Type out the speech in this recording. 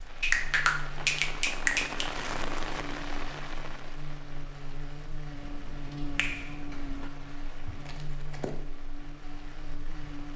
(no speech)